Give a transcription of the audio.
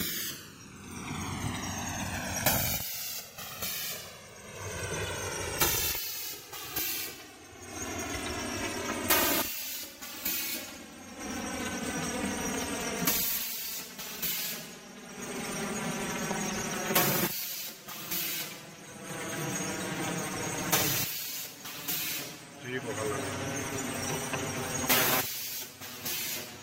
(no speech)